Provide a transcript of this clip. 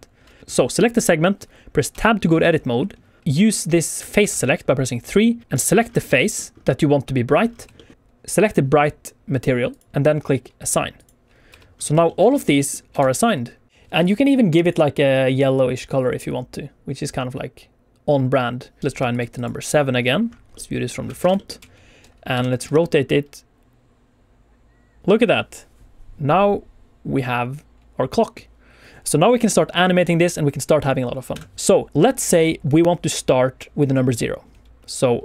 So select the segment, press tab to go to edit mode, use this face select by pressing 3 and select the face that you want to be bright. Select the bright material and then click assign. So now all of these are assigned. And you can even give it like a yellowish color if you want to, which is kind of like on brand. Let's try and make the number 7 again. Let's view this from the front and let's rotate it. Look at that. Now we have our clock. So now we can start animating this and we can start having a lot of fun. So let's say we want to start with the number 0. So